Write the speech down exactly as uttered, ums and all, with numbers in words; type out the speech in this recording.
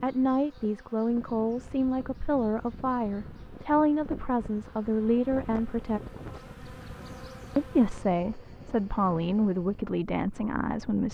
At night, these glowing coals seem like a pillar of fire, telling of the presence of their leader and protector. "What do you say?" said Pauline, with wickedly dancing eyes, when Miss